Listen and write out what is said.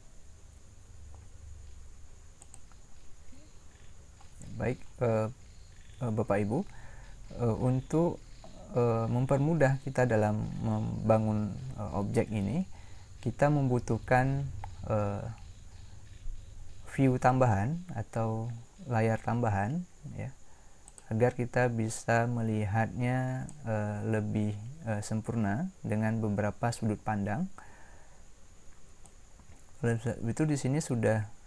Baik, Bapak Ibu, untuk mempermudah kita dalam membangun objek ini, kita membutuhkan view tambahan atau layar tambahan, ya, agar kita bisa melihatnya lebih sempurna dengan beberapa sudut pandang. Oleh itu di sini sudah